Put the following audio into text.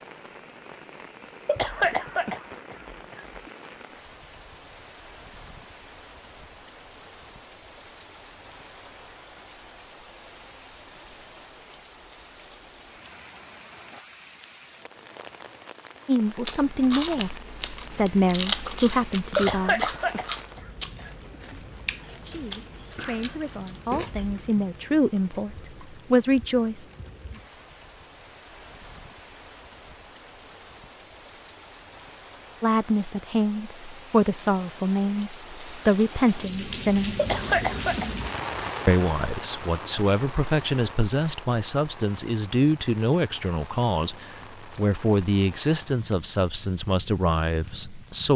Was something more, said Mary, who happened to be by. She, trained to regard all things in their true import, was rejoiced. Gladness at hand for the sorrowful man, the repenting sinner. Very wise. Whatsoever perfection is possessed by substance is due to no external cause, wherefore the existence of substance must arise solely